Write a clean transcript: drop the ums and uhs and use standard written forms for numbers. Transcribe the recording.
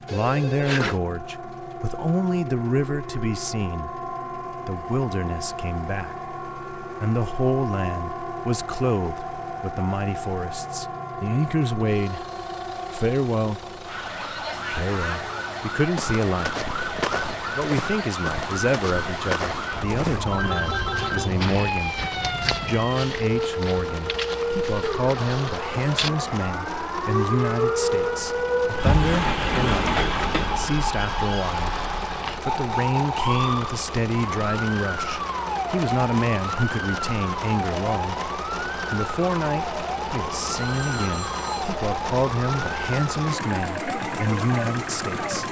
Lying there in the gorge, with only the river to be seen, the wilderness came back, and the whole land was clothed with the mighty forests. The anchors weighed. Farewell. Farewell. We couldn't see a light. What we think is light is ever of each other. The other tall man was named Morgan. John H. Morgan. People have called him the handsomest man in the United States. The thunder and lightning ceased after a while, but the rain came with a steady driving rush. He was not a man who could retain anger long, and before night he was singing again. People have called him the handsomest man in the United States.